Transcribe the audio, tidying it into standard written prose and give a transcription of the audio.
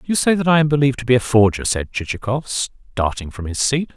"You say that I am believed to be a forger," said Chichikov, starting from his seat.